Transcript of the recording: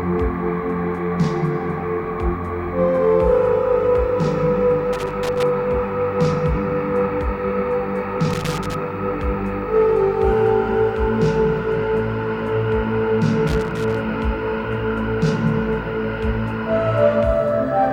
(no speech)